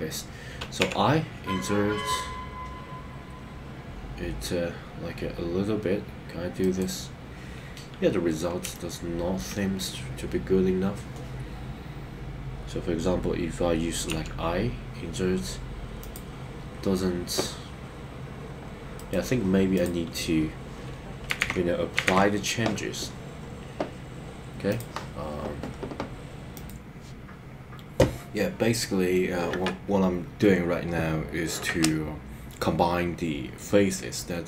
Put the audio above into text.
this. So I insert it like a little bit. Can I do this? Yeah, the result does not seem to be good enough. So for example, if I use like I insert, doesn't. Yeah, I think maybe I need to, you know, apply the changes. Okay. Yeah, basically what I'm doing right now is to combine the phrases that